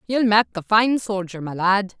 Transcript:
You'll mak the fine soldier, my lad.